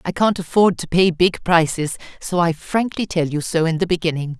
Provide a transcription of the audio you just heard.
I can't afford to pay big prices, so I frankly tell you so in the beginning.